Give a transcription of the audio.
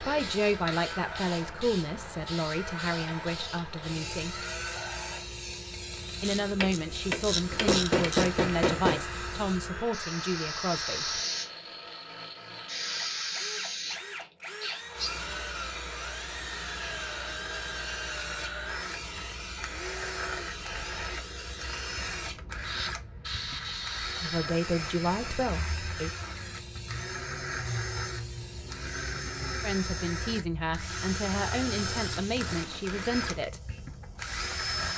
"By Jove, I like that fellow's coolness," said Laurie to Harry Anguish after the meeting. In another moment she saw them clinging to a broken ledge of ice, Tom supporting Julia Crosby. The date is July 12th. Friends had been teasing her, and to her own intense amazement she resented it.